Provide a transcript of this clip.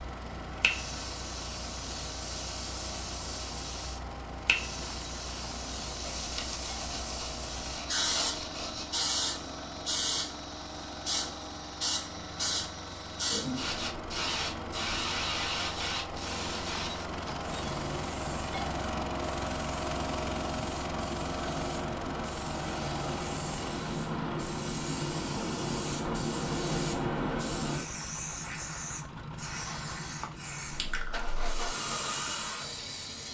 (no speech)